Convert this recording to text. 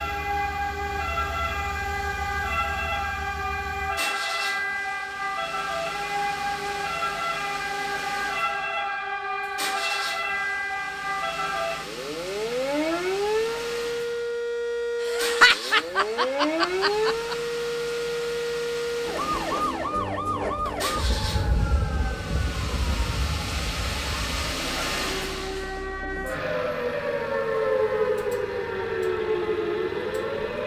(no speech)